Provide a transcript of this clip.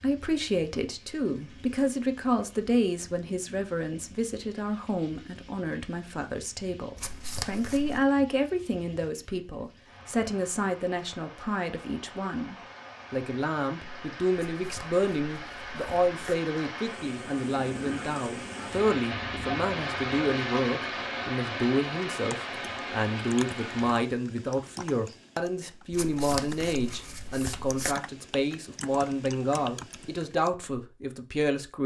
I appreciate it too, because it recalls the days when His Reverence visited our home and honored my father's table. Frankly, I like everything in those people, setting aside the national pride of each one. Like a lamp with too many wicks burning, the oil flared away quickly and the light went down. Thirdly, if a man has to do any work, he must do it himself, and do it with might and without fear. In this puny modern age, and this contracted space of modern Bengal, it was doubtful if the peerless